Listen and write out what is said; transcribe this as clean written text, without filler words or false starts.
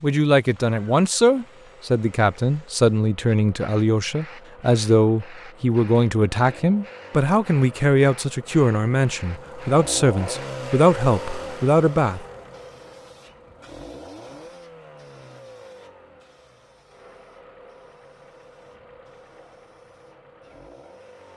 "Would you like it done at once, sir?" said the captain, suddenly turning to Alyosha, as though he were going to attack him. "But how can we carry out such a cure in our mansion, without servants, without help, without a bath?"